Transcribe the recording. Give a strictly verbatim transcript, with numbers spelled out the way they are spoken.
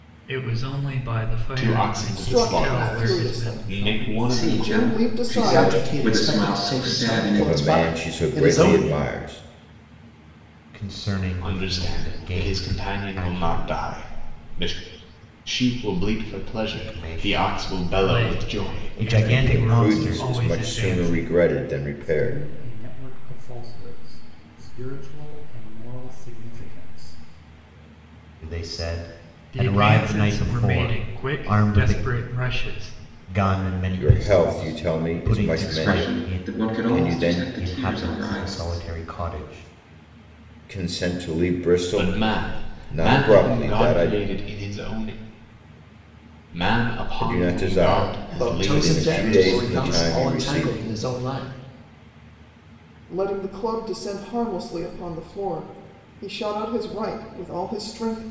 It was only by the fire two oxygen tell where it's been. Make one of each with a smile so sad and of a man she so greatly admires. Concerning understand that his companion will not die. The sheep will bleat for pleasure. The ox will bellow with joy. A gigantic monster is much sooner regretted than repaired. A network of falsehoods, spiritual and moral significance. They said. The had arrived the night before, made quick, armed desperate with a rushes. Gun and many your health, you tell me, is much measured. Can you then inhabit a solitary cottage? Consent to leave Bristol? But man, not abruptly, that I created in his own. Man upon do not desire. But chosen death before he comes all entangled in his own life. Letting the club descend harmlessly upon the floor, he shot out his right with all his strength.